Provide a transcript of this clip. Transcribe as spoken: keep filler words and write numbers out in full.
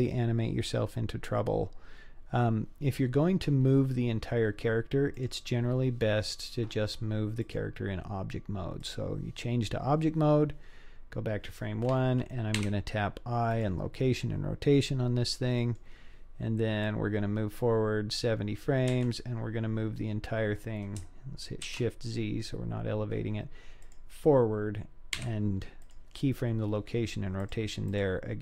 animate yourself into trouble. Um, if you're going to move the entire character, it's generally best to just move the character in object mode. So you change to object mode, go back to frame one, and I'm going to tap I and location and rotation on this thing, and then we're going to move forward seventy frames, and we're going to move the entire thing. Let's hit Shift Z so we're not elevating it forward, and keyframe the location and rotation there again.